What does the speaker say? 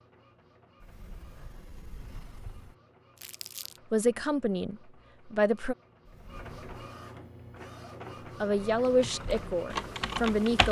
was accompanied by the of a yellowish ichor from beneath the